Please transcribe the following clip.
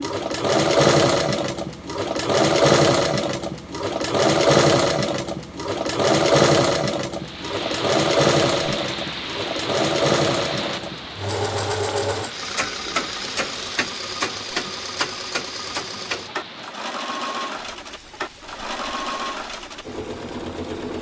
(no speech)